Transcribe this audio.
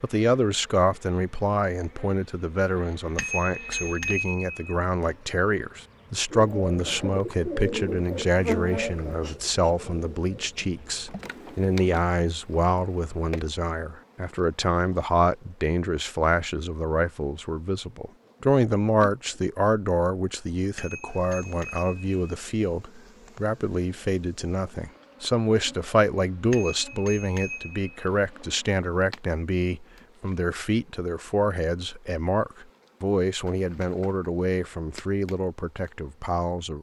But the others scoffed in reply and pointed to the veterans on the flanks who were digging at the ground like terriers. The struggle in the smoke had pictured an exaggeration of itself in the bleached cheeks and in the eyes wild with one desire. After a time, the hot, dangerous flashes of the rifles were visible. During the march, the ardor which the youth had acquired when out of view of the field rapidly faded to nothing. Some wished to fight like duelists, believing it to be correct to stand erect and be, from their feet to their foreheads, a mark. Voice, when he had been ordered away from 3 little protective piles of